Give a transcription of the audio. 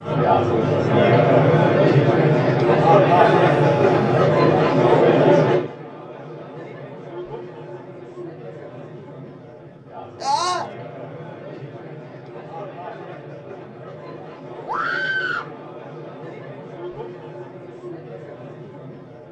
(no speech)